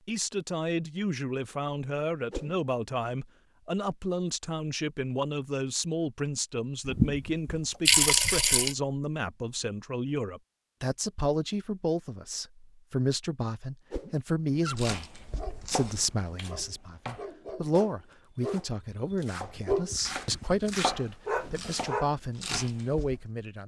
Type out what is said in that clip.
Eastertide usually found her at Nobile time, an upland township in one of those small princedoms that make inconspicuous freckles on the map of Central Europe. That's apology for both of us, for Mr. Boffin and for me as well, said the smiling Mrs. Boffin. But Laura, we can talk it over now, Candace. It's quite understood that Mr. Boffin is in no way committed on